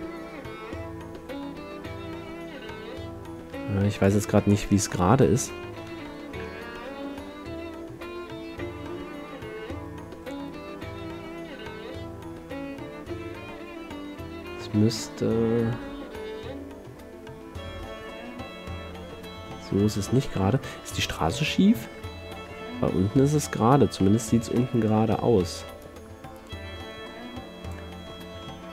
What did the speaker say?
Ich weiß jetzt gerade nicht, wie es gerade ist. Es müsste... So ist es nicht gerade. Ist die Straße schief? Weil unten ist es gerade. Zumindest sieht es unten gerade aus.